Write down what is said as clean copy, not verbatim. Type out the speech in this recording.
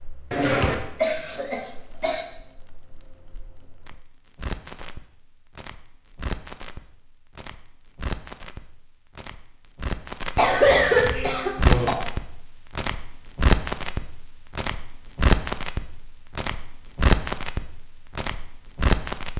(no speech)